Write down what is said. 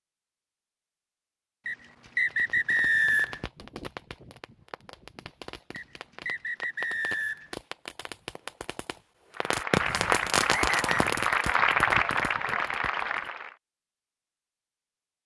(no speech)